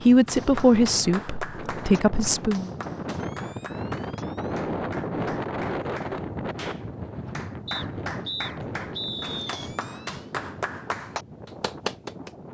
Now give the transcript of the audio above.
He would sit before his soup, take up his spoon.